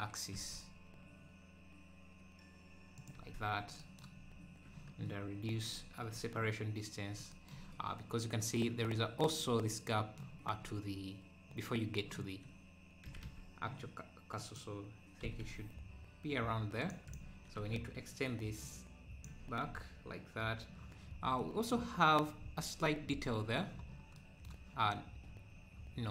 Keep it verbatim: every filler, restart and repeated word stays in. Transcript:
axis like that, and I reduce uh, the separation distance uh, because you can see there is a, also this gap uh, to the before you get to the actual ca castle, so I think it should be around there. So we need to extend this back like that. Uh, we also have a slight detail there, uh, you know,